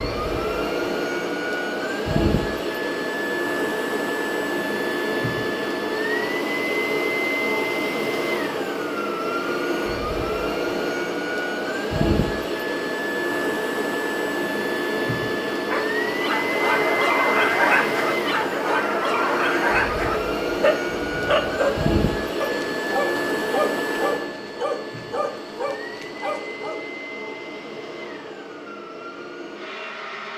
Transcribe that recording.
(no speech)